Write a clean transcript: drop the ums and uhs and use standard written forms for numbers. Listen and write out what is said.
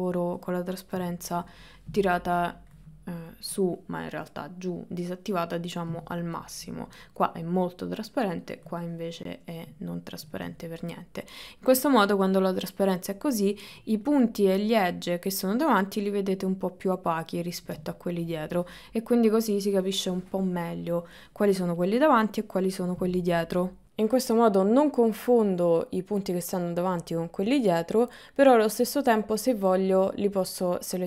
con la trasparenza tirata su, ma in realtà giù, disattivata diciamo al massimo. Qua è molto trasparente, qua invece è non trasparente per niente. In questo modo, quando la trasparenza è così, i punti e gli edge che sono davanti li vedete un po' più opachi rispetto a quelli dietro, e quindi così si capisce un po' meglio quali sono quelli davanti e quali sono quelli dietro. In questo modo non confondo i punti che stanno davanti con quelli dietro, però allo stesso tempo, se voglio, li posso selezionare